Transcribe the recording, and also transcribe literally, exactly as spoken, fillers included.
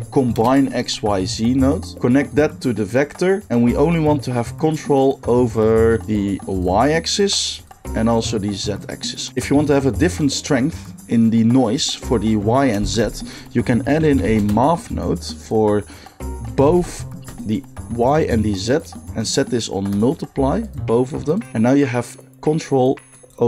combine X Y Z node, connect that to the vector, and we only want to have control over the y-axis and also the z-axis. If you want to have a different strength in the noise for the Y and Z, you can add in a M A V node for both the Y and the Z and set this on multiply, both of them. And now you have control